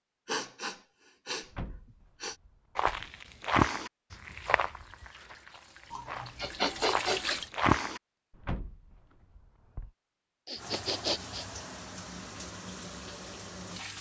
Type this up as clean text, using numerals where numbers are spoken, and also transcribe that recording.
(no speech)